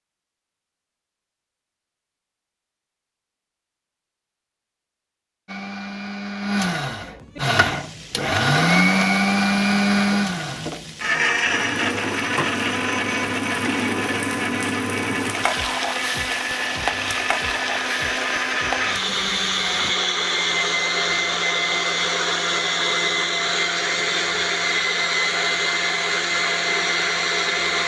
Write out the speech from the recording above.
(no speech)